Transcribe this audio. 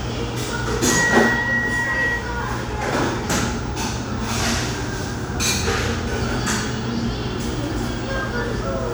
(no speech)